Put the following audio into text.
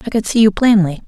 I could see you plainly.